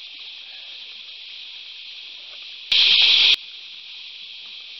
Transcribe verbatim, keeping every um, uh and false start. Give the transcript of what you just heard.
(no speech)